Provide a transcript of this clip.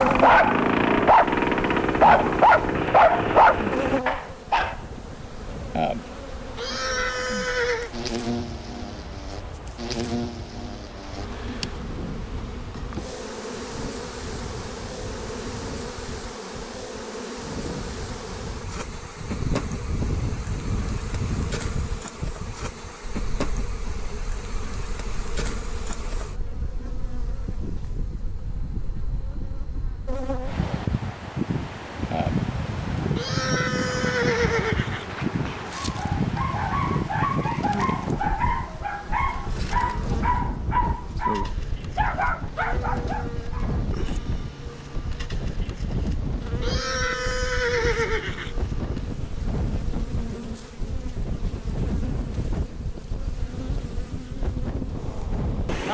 (no speech)